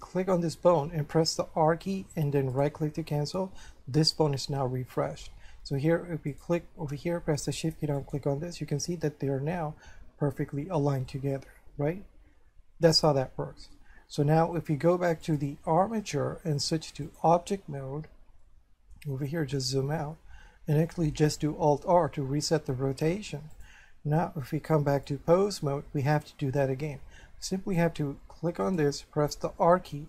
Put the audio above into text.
click on this bone and press the R key and then right click to cancel. This bone is now refreshed. So here, if we click over here, press the shift key down, click on this, you can see that they are now perfectly aligned together, right? That's how that works. So now if you go back to the armature and switch to object mode, over here, just zoom out and actually just do Alt R to reset the rotation. Now if we come back to pose mode, we have to do that again. Simply have to click on this, press the R key